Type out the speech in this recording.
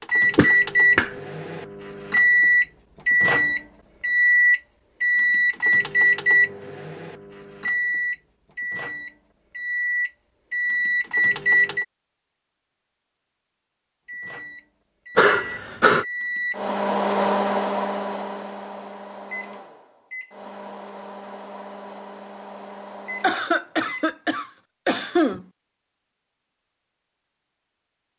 (no speech)